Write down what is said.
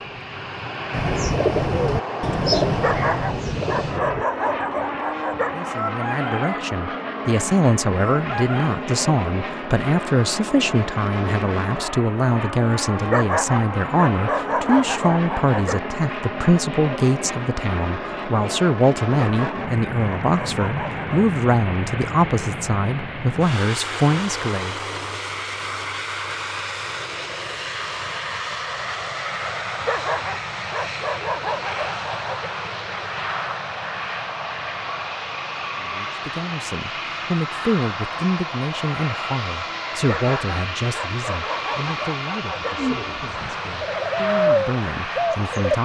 In that direction. The assailants, however, did not disarm, but after a sufficient time had elapsed to allow the garrison to lay aside their armor, 2 strong parties attacked the principal gates of the town, while Sir Walter Manny and the Earl of Oxford moved round to the opposite side with ladders for an escalade. The garrison, whom it filled with indignation and horror. Sir Walter had just risen, and was delighted with the sight of his escort, and from time